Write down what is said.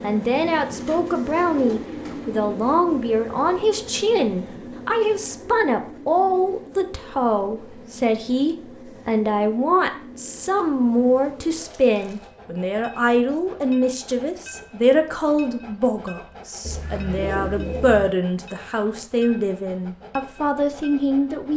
And then out spoke a brownie with a long beard on his chin. "I have spun up all the tow," said he, "and I want some more to spin." "When they are idle and mischievous, they are called boggarts, and they are a burden to the house they live in," our father thinking that we